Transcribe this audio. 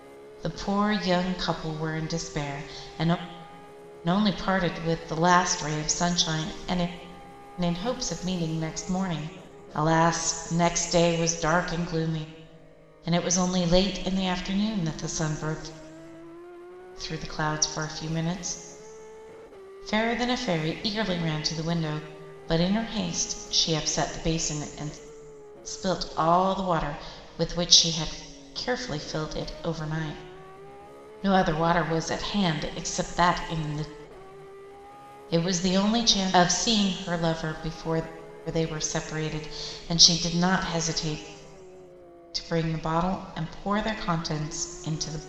The poor young couple were in despair, and only parted with the last ray of sunshine, and in hopes of meeting next morning. Alas, next day was dark and gloomy, and it was only late in the afternoon that the sun broke through the clouds for a few minutes. Fairer than a Fairy eagerly ran to the window, but in her haste she upset the basin and spilt all the water with which she had carefully filled it overnight. No other water was at hand except that in the... It was the only chance of seeing her lover before they were separated, and she did not hesitate to bring the bottle and pour their contents into the